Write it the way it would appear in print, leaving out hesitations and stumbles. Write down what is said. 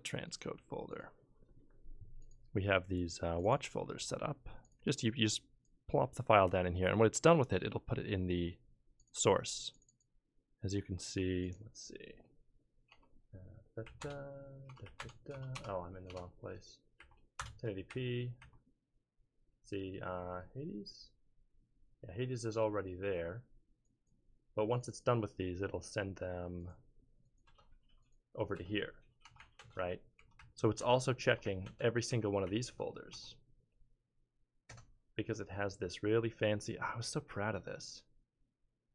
transcode folder. We have these watch folders set up. You just plop the file down in here, and when it's done with it, it'll put it in the source. As you can see, let's see. Oh, I'm in the wrong place. 1080p. See, Hades. Yeah, Hades is already there. But once it's done with these, it'll send them over to here, right? So it's also checking every single one of these folders because it has this really fancy, I was so proud of this.